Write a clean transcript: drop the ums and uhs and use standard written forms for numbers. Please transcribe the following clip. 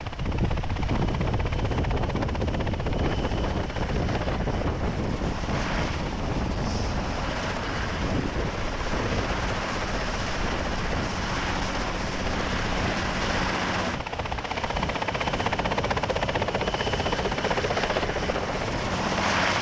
(no speech)